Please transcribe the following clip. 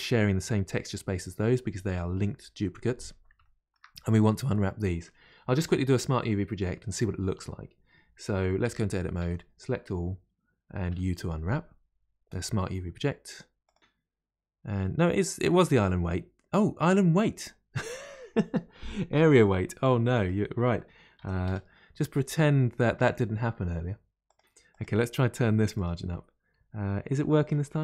sharing the same texture space as those because they are linked duplicates. And we want to unwrap these. I'll just quickly do a Smart UV project and see what it looks like. So let's go into edit mode, select all, and U to unwrap. There's Smart UV project. And no, it was the island weight. Oh, island weight. Area weight. Oh no, you're right. Just pretend that didn't happen earlier. Okay, let's try turn this margin up. Is it working this time?